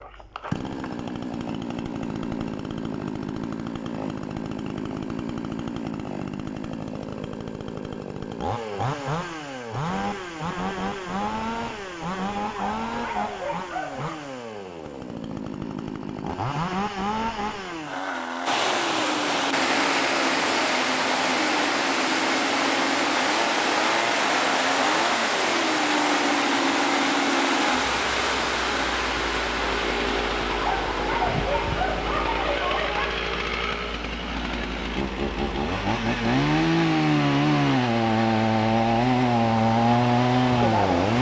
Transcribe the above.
(no speech)